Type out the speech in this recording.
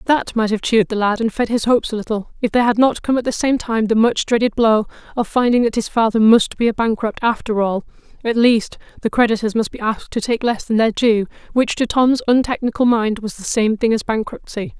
That might have cheered the lad and fed his hopes a little, if there had not come at the same time the much-dreaded blow of finding that his father must be a bankrupt after all. At least, the creditors must be asked to take less than their due, which to Tom's untechnical mind was the same thing as bankruptcy.